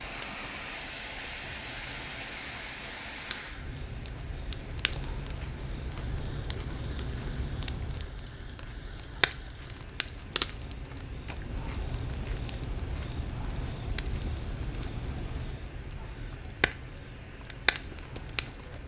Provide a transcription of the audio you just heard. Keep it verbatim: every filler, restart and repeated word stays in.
(no speech)